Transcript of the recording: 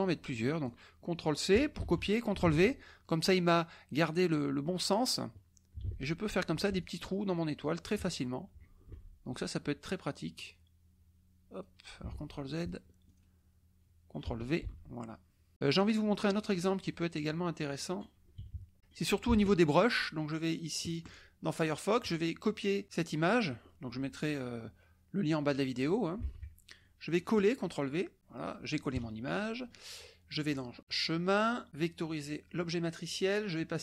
mettre plusieurs. Donc CTRL-C pour copier, CTRL-V. Comme ça, il m'a gardé le bon sens. Et je peux faire comme ça des petits trous dans mon étoile très facilement. Donc ça peut être très pratique. Hop, alors CTRL-Z, CTRL-V, voilà. J'ai envie de vous montrer un autre exemple qui peut être également intéressant. C'est surtout au niveau des brushes. Donc je vais ici dans Firefox, je vais copier cette image. Donc je mettrai le lien en bas de la vidéo. Hein. Je vais coller, CTRL-V, voilà, j'ai collé mon image. Je vais dans Chemin, vectoriser l'objet matriciel, je vais passer